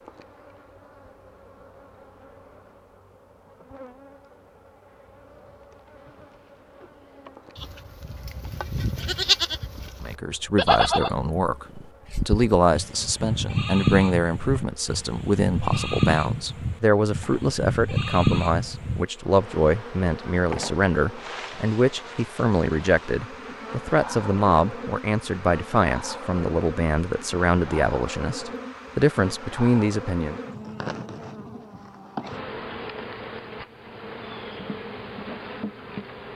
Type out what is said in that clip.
To revise their own work, to legalize the suspension, and to bring their improvement system within possible bounds. There was a fruitless effort at compromise, which to Lovejoy meant merely surrender, and which he firmly rejected. The threats of the mob were answered by defiance from the little band that surrounded the abolitionist. The difference between these opinions